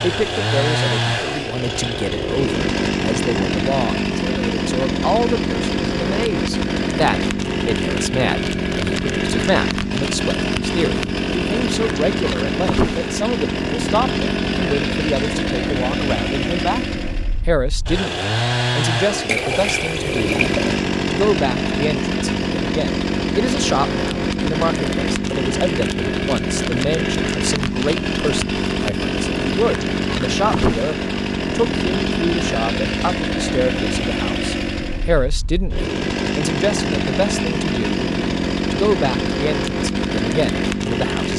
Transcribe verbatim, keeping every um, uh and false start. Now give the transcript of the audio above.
They picked the players that they really wanted to get it over as they went along until they absorbed all the portions of the maze. That made Harris mad, and he produced his map and explained his theory. It became so regular at length that some of the people stopped there and waited for the others to take a walk around and come back. Harris didn't know, and suggested that the best thing to do would be to go back to the entrance and begin again. It is a shop now, in a marketplace, but it was evidently once the mansion of some great person, I heard say George, and the shopkeeper took him through the shop and up the staircase of the house. Harris didn't know, and suggested that the best thing to do would be to go back to the entrance and begin again, with the house